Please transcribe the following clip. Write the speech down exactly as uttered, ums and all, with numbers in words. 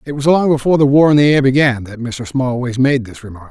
It was long before the war in the air began that Mister Smallways made this remark.